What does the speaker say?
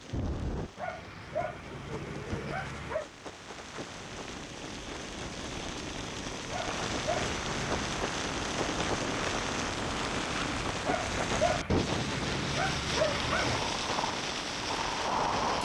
(no speech)